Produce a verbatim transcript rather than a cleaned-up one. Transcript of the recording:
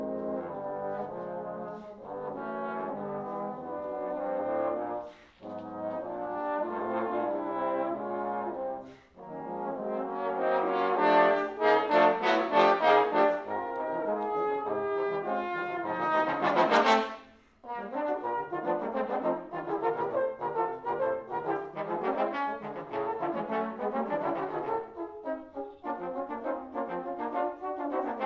(no speech)